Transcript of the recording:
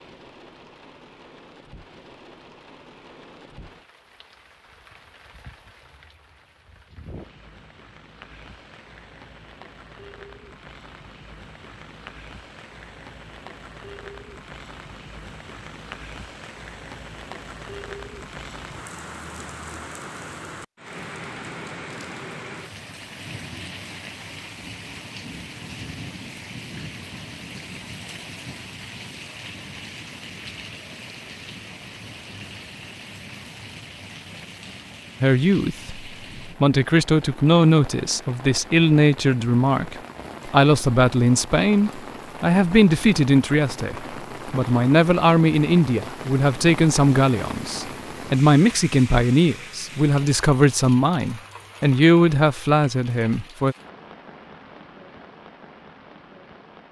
Her youth. Monte Cristo took no notice of this ill-natured remark. I lost a battle in Spain. I have been defeated in Trieste. But my naval army in India will have taken some galleons. And my Mexican pioneers will have discovered some mine. And you would have flattered him for